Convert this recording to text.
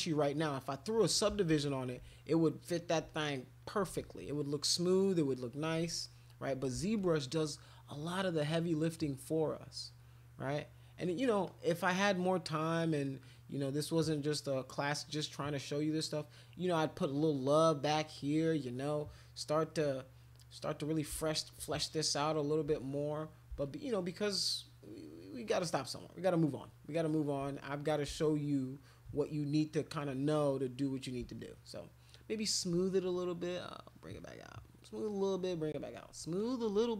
you right now, if I threw a subdivision on it, it would fit that thing perfectly. It would look smooth, it would look nice, right? But ZBrush does a lot of the heavy lifting for us, right? And you know, if I had more time and you know, this wasn't just a class just trying to show you this stuff, you know, I'd put a little love back here, you know, start to really flesh this out a little bit more. But you know, because we got to stop somewhere. We got to move on. We got to move on. I've got to show you what you need to kind of know to do what you need to do. So maybe smooth it a little bit. Bring it back out. Smooth a little bit. Bring it back out. Smooth a little